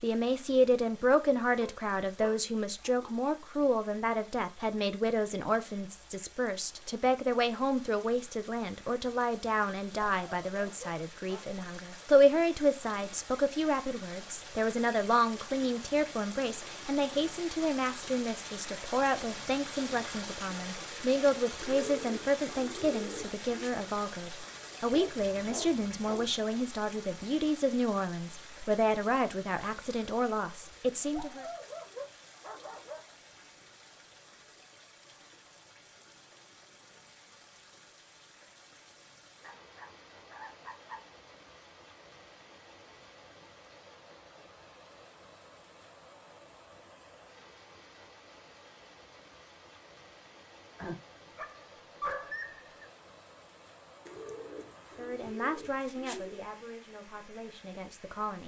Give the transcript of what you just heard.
The emaciated and broken-hearted crowd of those whom a stroke more cruel than that of death had made widows and orphans dispersed to beg their way home through a wasted land, or to lie down and die by the roadside of grief and hunger. Chloe hurried to his side, spoke a few rapid words. There was another long, clinging, tearful embrace, and they hastened to their master and mistress to pour out their thanks and blessings upon them, mingled with praises and fervent thanksgivings to the Giver of all good. A week later Mr. Dinsmore was showing his daughter the beauties of New Orleans, where they had arrived without accident or loss. It seemed to her and last rising up of the aboriginal population against the colony.